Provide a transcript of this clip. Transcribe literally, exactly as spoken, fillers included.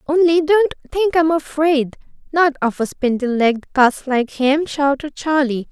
Only don't think I'm afraid. Not of a spindle-legged cuss like him, shouted Charlie.